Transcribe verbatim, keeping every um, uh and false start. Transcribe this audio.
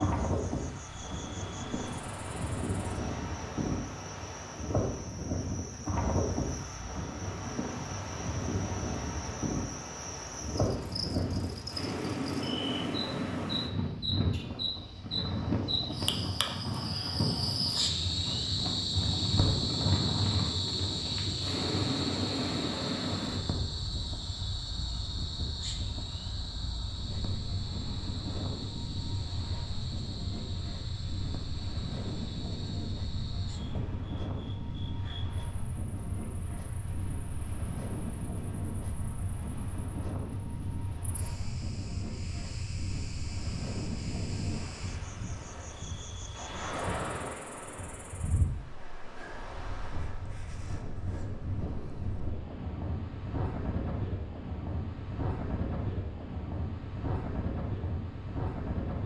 (no speech)